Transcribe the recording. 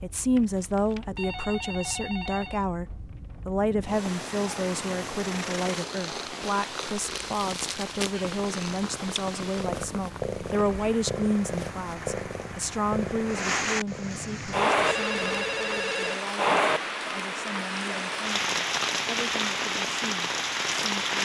It seems as though, at the approach of a certain dark hour, the light of heaven fills those who are quitting the light of earth. Black, crisp fogs crept over the hills and wrenched themselves away like smoke. There were whitish gleams in the clouds. A strong breeze was blowing from the sea produced the sound of more quarters of the horizon, as of someone moving frantically. Everything that could be seen seemed